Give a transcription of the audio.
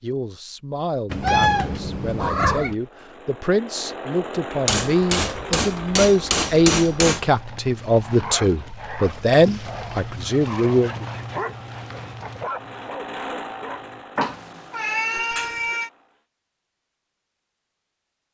You'll smile, doubtless, when I tell you the prince looked upon me as the most amiable captive of the two. But then, I presume you will...